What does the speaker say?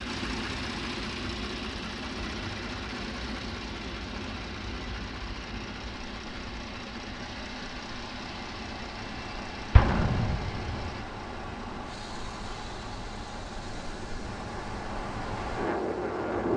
(no speech)